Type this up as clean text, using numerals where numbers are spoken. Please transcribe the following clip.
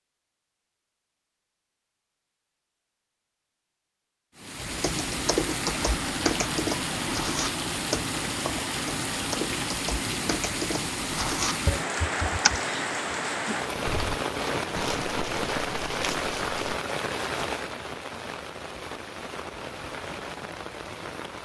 (no speech)